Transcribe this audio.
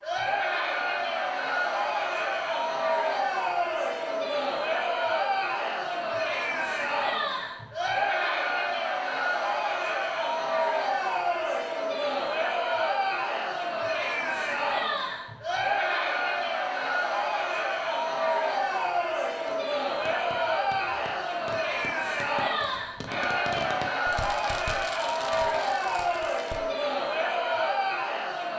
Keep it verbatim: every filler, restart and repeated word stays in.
(no speech)